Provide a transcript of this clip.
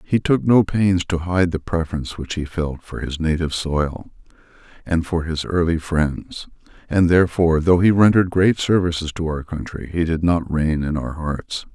He took no pains to hide the preference which he felt for his native soil and for his early friends, and therefore, though he rendered great services to our country, he did not reign in our hearts.